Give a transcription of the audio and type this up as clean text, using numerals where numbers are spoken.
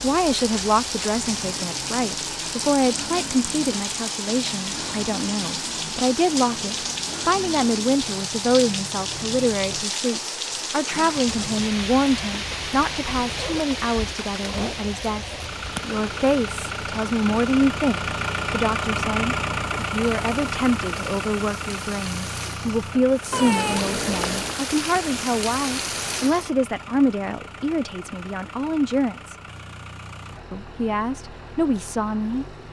Why I should have locked the dressing case in its right before I had quite completed my calculations, I don't know, but I did lock it, finding that Midwinter was devoting himself to literary pursuits. Our traveling companion warned him not to pass too many hours together at his desk. "Your face tells me more than you think," the doctor said. "If you are ever tempted to overwork your brain, you will feel it sooner than most men." I can hardly tell why, unless it is that Armadale irritates me beyond all endurance. He asked. "Nobody saw me.